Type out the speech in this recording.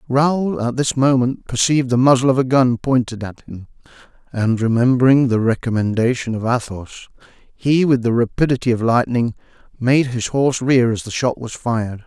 Raoul at this moment perceived the muzzle of a gun pointed at him, and remembering the recommendation of Athos, he, with the rapidity of lightning, made his horse rear as the shot was fired.